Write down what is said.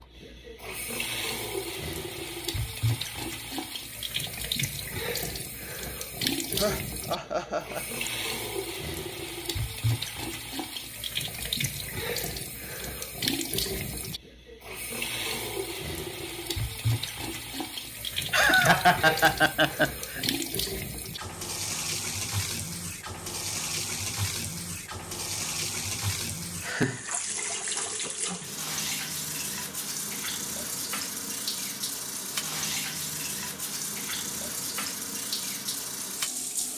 (no speech)